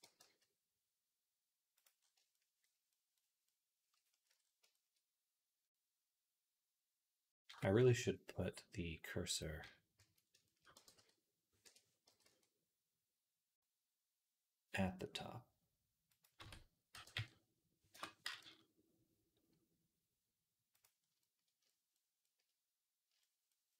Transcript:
I really should put the cursor at the top.